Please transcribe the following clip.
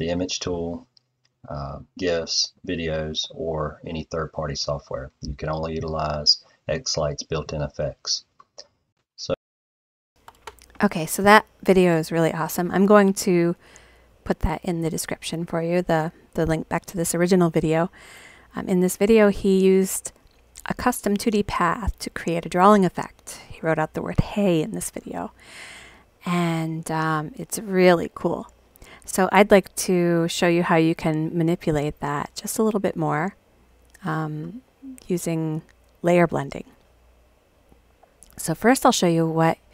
the image tool, GIFs, videos, or any third-party software. You can only utilize X-Lite's built-in effects. Okay, so that video is really awesome. I'm going to put that in the description for you, the link back to this original video. In this video, he used a custom 2D path to create a drawing effect. He wrote out the word "hey" in this video, and it's really cool. So I'd like to show you how you can manipulate that just a little bit more using layer blending. So first I'll show you what